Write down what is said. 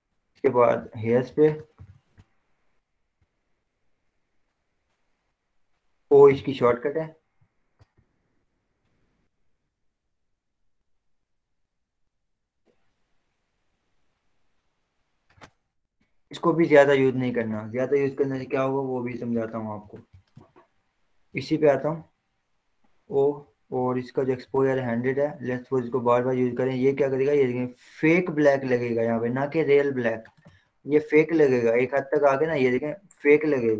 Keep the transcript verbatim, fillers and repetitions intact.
इसके बाद हेयर्स पे ओ इसकी शॉर्टकट है, इसको भी ज़्यादा यूज़ नहीं करना। ज़्यादा यूज़ करने से क्या होगा वो भी समझाता हूँ आपको। इसी पे आता हूँ ओ, और इसका जो एक्सपोजर हंड्रेड है, लेट्स सपोज इसको बार बार यूज़ करें। ये क्या करेगा, ये देखें फेक ब्लैक लगेगा यहाँ पे, ना कि रियल ब्लैक, ये फेक लगेगा। एक हद तक आगे ना ये देखें फेक लगेगा।